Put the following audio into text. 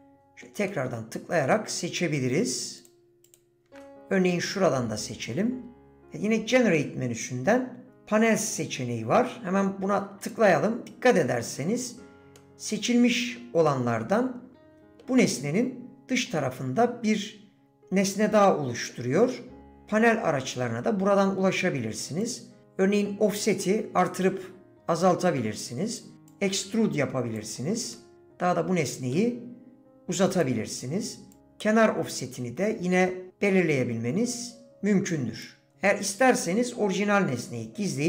Şöyle tekrardan tıklayarak seçebiliriz. Örneğin şuradan da seçelim. Yine Generate menüsünden panel seçeneği var. Hemen buna tıklayalım. Dikkat ederseniz seçilmiş olanlardan bu nesnenin dış tarafında bir nesne daha oluşturuyor. Panel araçlarına da buradan ulaşabilirsiniz. Örneğin offset'i artırıp azaltabilirsiniz. Extrude yapabilirsiniz. Daha da bu nesneyi uzatabilirsiniz. Kenar offset'ini de yine belirleyebilmeniz mümkündür. Eğer isterseniz orijinal nesneyi gizleyip